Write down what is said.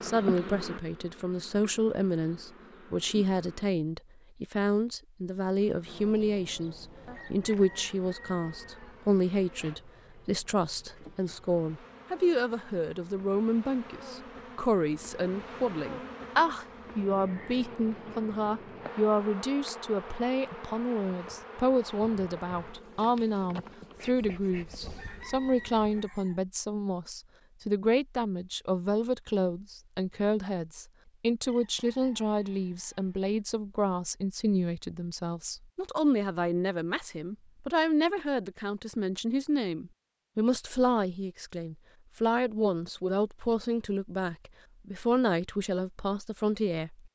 suddenly precipitated from the social eminence which he had attained, he found in the valley of humiliations into which he was cast only hatred, distrust, and scorn. Have you ever heard of the Roman bankers, Corys and Quadling? Ah, you are beaten, Conrad. You are reduced to a play upon words. Poets wandered about, arm in arm, through the grooves. Some reclined upon beds of moss, to the great damage of velvet clothes and curled heads, into which little dried leaves and blades of grass insinuated themselves. Not only have I never met him, but I have never heard the Countess mention his name. "We must fly," he exclaimed, "fly at once, without pausing to look back. Before night we shall have passed the frontier."